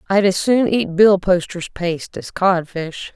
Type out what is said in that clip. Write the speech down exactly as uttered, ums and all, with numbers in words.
I'd as soon eat billposter's paste as codfish.